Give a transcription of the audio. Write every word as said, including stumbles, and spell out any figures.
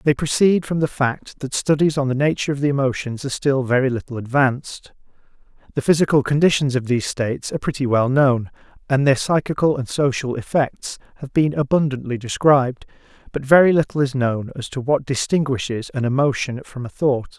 They proceed from the fact that studies on the nature of the emotions are still very little advanced. The physical conditions of these states are pretty well known, and their psychical and social effects have been abundantly described, but very little is known as to what distinguishes an emotion from a thought.